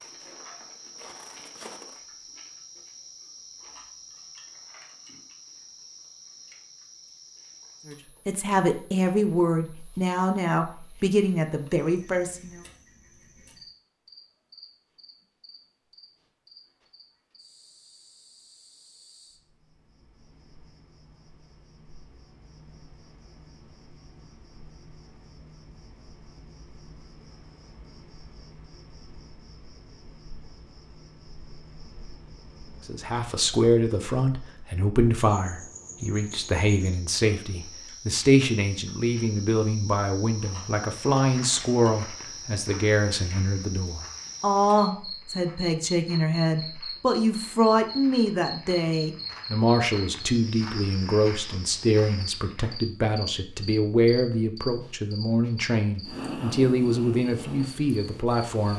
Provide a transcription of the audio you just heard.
Let's have it every word now, beginning at the very first note. As half a square to the front and opened fire. He reached the haven in safety, the station agent leaving the building by a window like a flying squirrel as the garrison entered the door. "Oh," said Peg, shaking her head, "but you frightened me that day." The marshal was too deeply engrossed in steering his protected battleship to be aware of the approach of the morning train until he was within a few feet of the platform.